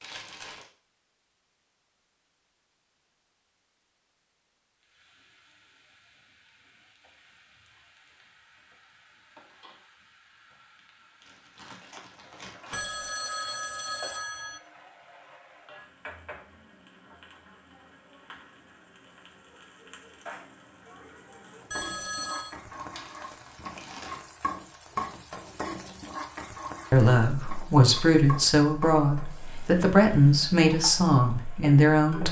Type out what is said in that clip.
Their love was fruited so abroad that the Bretons made a song in their own